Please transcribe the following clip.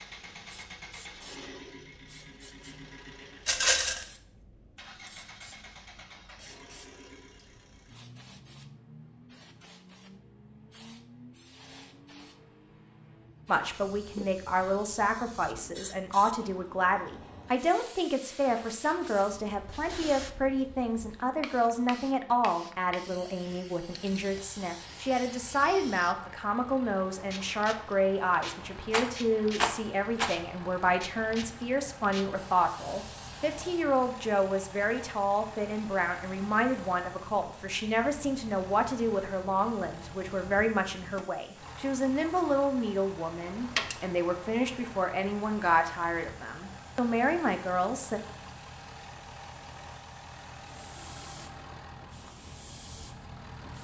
Much, but we can make our little sacrifices and ought to do it gladly. I don't think it's fair for some girls to have plenty of pretty things and other girls nothing at all, added little Amy with an injured sniff. She had a decided mouth, a comical nose, and sharp gray eyes, which appeared to see everything and were by turns fierce, funny, or thoughtful. 15-year-old Jo was very tall, thin, and brown, and reminded one of a colt, for she never seemed to know what to do with her long limbs, which were very much in her way. She was a nimble little needlewoman, and they were finished before anyone got tired of them. "So marry, my girls," said